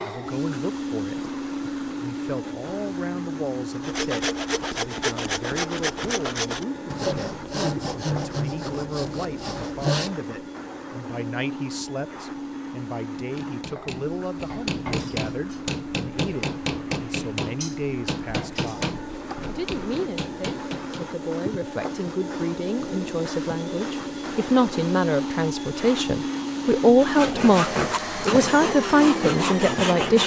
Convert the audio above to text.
I will go and look for it. He felt all round the walls of the pit until he found a very little hole in the roof of the pit, with a tiny glimmer of light at the far end of it. And by night he slept, and by day he took a little of the honey he had gathered and ate it, and so many days passed by. I didn't mean anything, said the boy, reflecting good breeding and choice of language, if not in manner of transportation. We all helped Martha. It was hard to find things and get the right dishes.